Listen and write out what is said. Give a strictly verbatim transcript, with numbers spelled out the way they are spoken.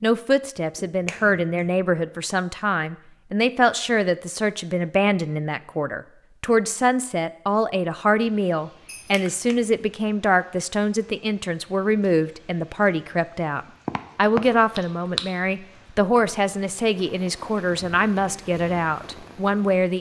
No footsteps had been heard in their neighborhood for some time, and they felt sure that the search had been abandoned in that quarter. Towards sunset, all ate a hearty meal, and as soon as it became dark, the stones at the entrance were removed, and the party crept out. "I will get off in a moment, Mary. The horse has an assegai in his quarters, and I must get it out, one way or the